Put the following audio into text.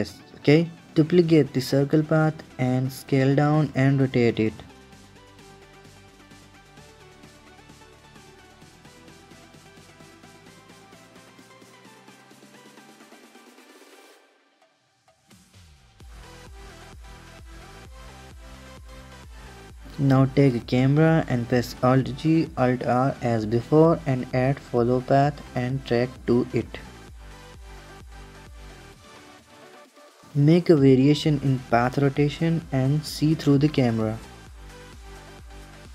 Okay, duplicate the circle path and scale down and rotate it. Now take a camera and press Alt G, Alt R as before and add follow path and track to it. Make a variation in path rotation and see through the camera.